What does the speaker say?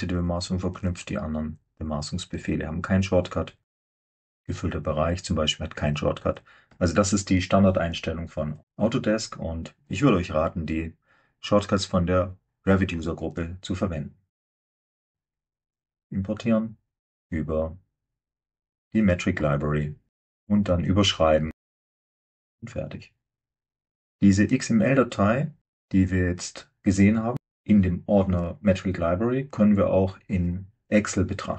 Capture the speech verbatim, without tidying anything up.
die Bemaßung verknüpft, die anderen Bemaßungsbefehle haben keinen Shortcut. Gefüllter Bereich zum Beispiel hat keinen Shortcut. Also das ist die Standardeinstellung von Autodesk und ich würde euch raten, die Shortcuts von der Revit-User-Gruppe zu verwenden. Importieren über die Metric Library und dann überschreiben und fertig. Diese X M L-Datei, die wir jetzt gesehen haben, in dem Ordner Metric Library, können wir auch in Excel betrachten.